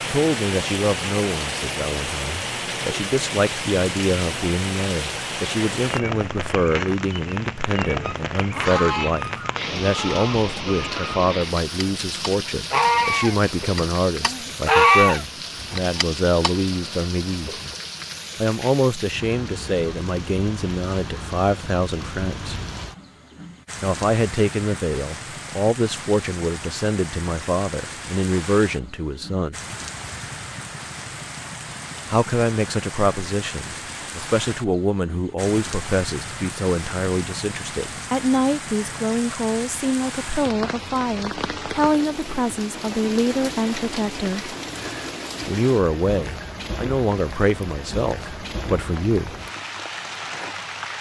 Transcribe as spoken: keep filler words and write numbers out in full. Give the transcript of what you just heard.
told me that she loved no one, said Valentine, that she disliked the idea of being married, that she would infinitely prefer leading an independent and unfettered life, and that she almost wished her father might lose his fortune, that she might become an artist, like her friend, Mademoiselle Louise d'Armilly. I am almost ashamed to say that my gains amounted to five thousand francs. Now if I had taken the veil, all this fortune would have descended to my father, and in reversion to his son. How could I make such a proposition, especially to a woman who always professes to be so entirely disinterested? At night, these glowing coals seem like a pillar of fire, telling of the presence of their leader and protector. When you are away, I no longer pray for myself, but for you.